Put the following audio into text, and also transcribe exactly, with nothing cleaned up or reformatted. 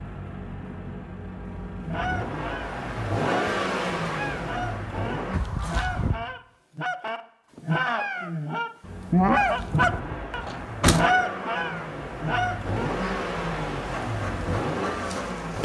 (no speech)